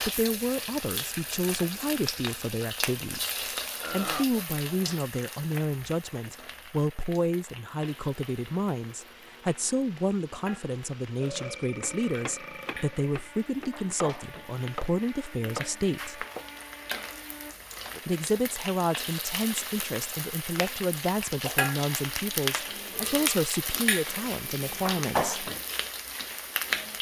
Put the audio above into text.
But there were others who chose a wider field for their activities, and who, by reason of their unerring judgment, well-poised and highly cultivated minds, had so won the confidence of the nation's greatest leaders that they were frequently consulted on important affairs of state. It exhibits Herod's intense interest in the intellectual advancement of her nuns and pupils, as well as her superior talent and acquirements.